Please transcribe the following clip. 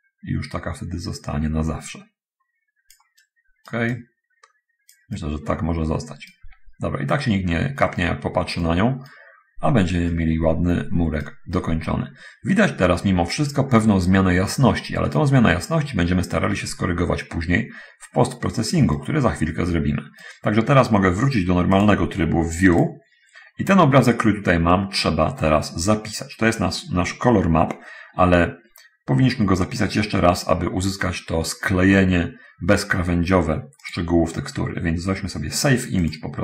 I już taka wtedy zostanie na zawsze. Ok. Myślę, że tak może zostać. Dobra, i tak się nikt nie kapnie, jak popatrzy na nią, a będziemy mieli ładny murek dokończony. Widać teraz mimo wszystko pewną zmianę jasności, ale tą zmianę jasności będziemy starali się skorygować później w post-processingu, który za chwilkę zrobimy. Także teraz mogę wrócić do normalnego trybu View i ten obrazek, który tutaj mam, trzeba teraz zapisać. To jest nasz color map, ale powinniśmy go zapisać jeszcze raz, aby uzyskać to sklejenie bezkrawędziowe szczegółów tekstury. Więc weźmy sobie Save Image po prostu.